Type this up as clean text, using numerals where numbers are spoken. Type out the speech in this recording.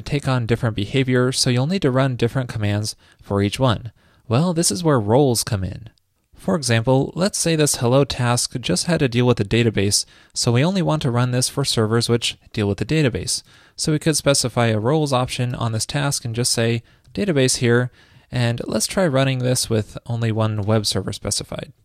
take on different behavior, so you'll need to run different commands for each one. Well, this is where roles come in. For example, let's say this hello task just had to deal with the database, so we only want to run this for servers which deal with the database. So we could specify a roles option on this task and just say database here, and let's try running this with only one web server specified.